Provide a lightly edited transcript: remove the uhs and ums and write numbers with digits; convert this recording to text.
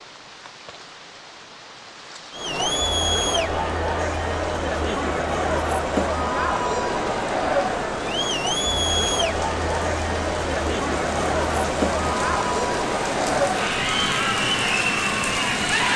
(no speech)